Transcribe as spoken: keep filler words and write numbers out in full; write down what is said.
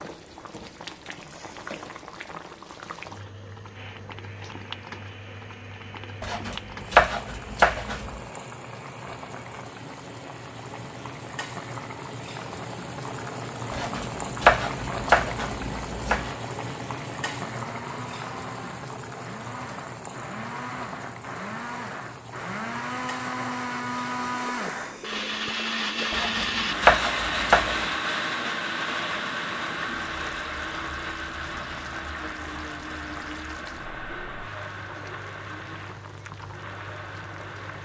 (no speech)